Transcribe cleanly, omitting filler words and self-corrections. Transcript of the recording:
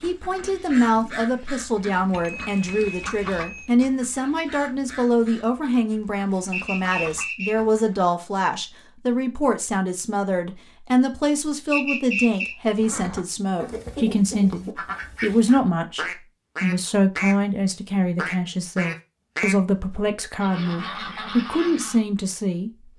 He pointed the mouth of the pistol downward and drew the trigger, and in the semi-darkness below the overhanging brambles and clematis, there was a dull flash. The report sounded smothered, and the place was filled with the dank, heavy-scented smoke. He consented. It was not much, and was so kind as to carry the cash herself, because of the perplexed cardinal, who couldn't seem to see